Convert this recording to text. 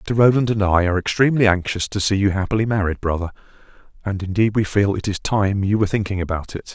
Roland and I are extremely anxious to see you happily married, brother, and indeed we feel it is time you were thinking about it.